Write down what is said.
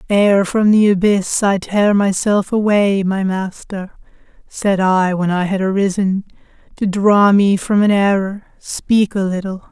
Ere from the abyss I tear myself away, my master, said I when I had arisen, to draw me from an error, speak a little,